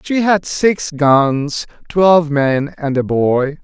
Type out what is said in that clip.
She had 6 guns, 12 men, and a boy.